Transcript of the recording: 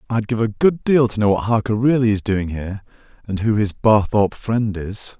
I'd give a good deal to know what Harker really is doing here, and who his Barthorpe friend is.